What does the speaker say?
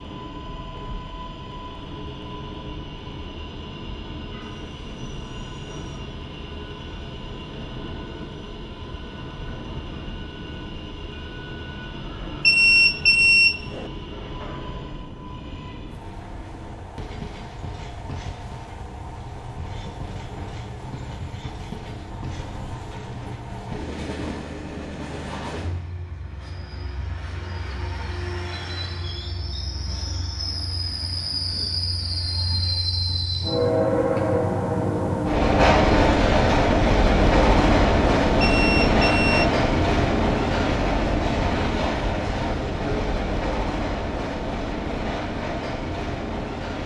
(no speech)